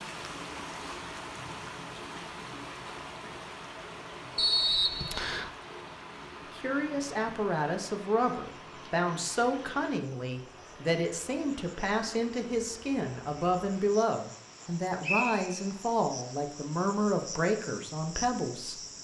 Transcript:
Curious apparatus of rubber, bound so cunningly that it seemed to pass into his skin above and below, and that rise and fall like the murmur of breakers on pebbles.